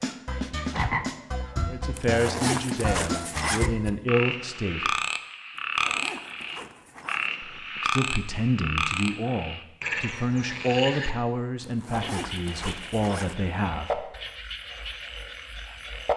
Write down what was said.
Its affairs in Judea were in an ill state, still pretending to be all, to furnish all the powers and faculties with all that they have.